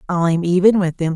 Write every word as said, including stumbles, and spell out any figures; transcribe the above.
I'm even with them.